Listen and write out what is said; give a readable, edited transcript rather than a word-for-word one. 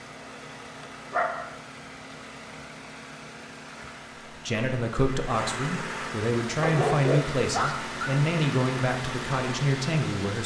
Janet and the cook to Oxford, where they would try and find new places, and Nanny going back to the cottage near Tangley where her